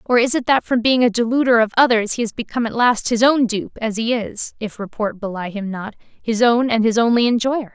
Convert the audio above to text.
Or is it that from being a deluder of others he has become at last his own dupe, as he is, if report belie him not, his own and his only enjoyer?